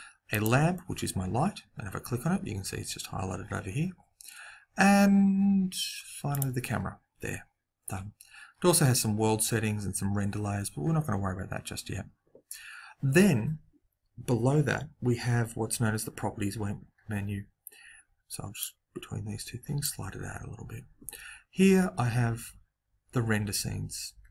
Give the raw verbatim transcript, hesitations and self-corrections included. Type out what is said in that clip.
a lamp, which is my light, and if I click on it, you can see it's just highlighted over here. And finally the camera, there, done. It also has some world settings and some render layers, but we're not going to worry about that just yet. Then, below that, we have what's known as the properties menu. So I'll just, between these two things, slide it out a little bit. Here I have the render scenes.